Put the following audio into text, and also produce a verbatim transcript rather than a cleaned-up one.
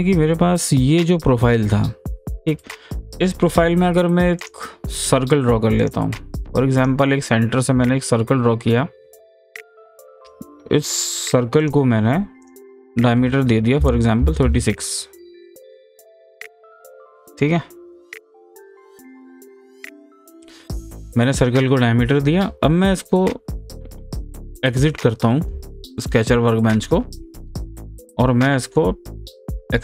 कि मेरे पास ये जो प्रोफाइल था, ठीक, इस प्रोफाइल में अगर मैं एक सर्कल ड्रॉ कर लेता हूँ, फॉर एग्जांपल एक सेंटर से मैंने एक सर्कल ड्रॉ किया, इस सर्कल को मैंने डायमीटर दे दिया फॉर एग्जांपल थर्टी सिक्स, ठीक है, मैंने सर्कल को डायमीटर दिया। अब मैं इसको एग्जिट करता हूँ स्केचर वर्कबेंच को और मैं इसको